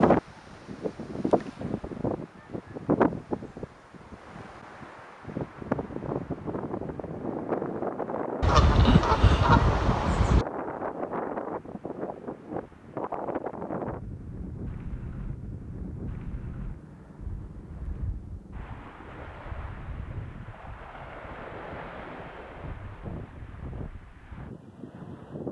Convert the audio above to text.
(no speech)